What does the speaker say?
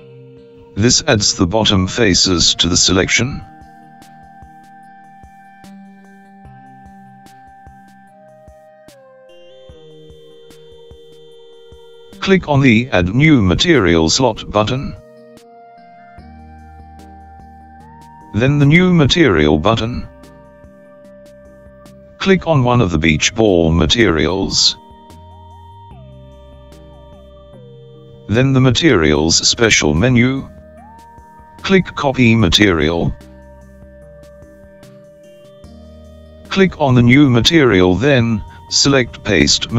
This adds the bottom faces to the selection. Click on the Add New Material slot button. Then the New Material button. Click on one of the beach ball materials. Then the Materials Special menu. Click Copy Material. Click on the new material, then select Paste